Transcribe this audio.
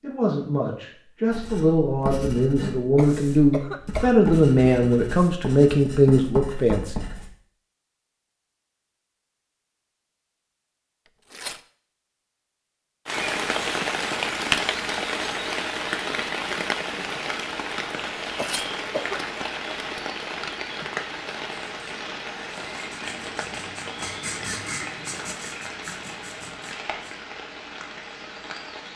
It wasn't much, just the little odds and ends that a woman can do better than a man when it comes to making things look fancy.